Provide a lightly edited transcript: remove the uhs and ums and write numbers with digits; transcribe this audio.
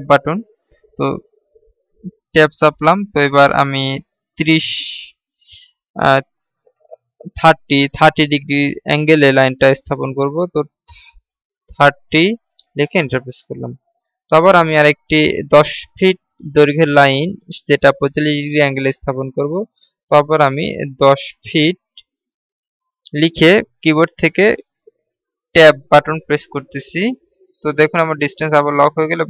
button তো tab চাপলাম তো এবার আমি 30 ডিগ্রি অ্যাঙ্গেলে লাইনটা স্থাপন করব তো 30 লিখে এন্টার প্রেস করলাম তো আবার আমি আরেকটি 10 ফিট দৈর্ঘ্যের লাইন যেটা 45 ডিগ্রি অ্যাঙ্গেলে স্থাপন করব তো আবার আমি 10 ফিট লিখে কিবোর্ড থেকে ট্যাব বাটন প্রেস করতেছি তো দেখুন আমার ডিসটেন্স আবার লক হয়ে গেল